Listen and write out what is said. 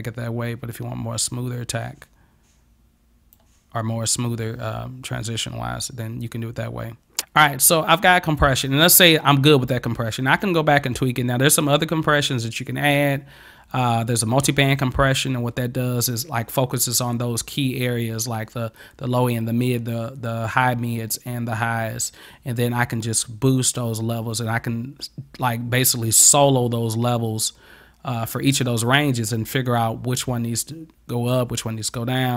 it that way. But if you want more smoother attack or more smoother transition wise, then you can do it that way. All right, so I've got compression, and let's say I'm good with that compression. I can go back and tweak it. Now, there's some other compressions that you can add. There's a multi-band compression, and what that does is like focuses on those key areas like the low end, the mid, the high mids, and the highs. And then I can just boost those levels, and I can like basically solo those levels for each of those ranges and figure out which one needs to go up, which one needs to go down.